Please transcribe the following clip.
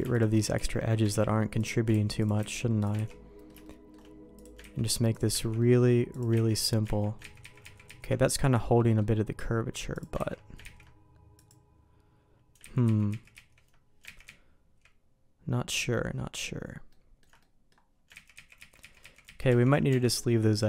Get rid of these extra edges that aren't contributing too much, shouldn't I? And just make this really, really simple. Okay, that's kind of holding a bit of the curvature, but... Not sure. Okay, we might need to just leave those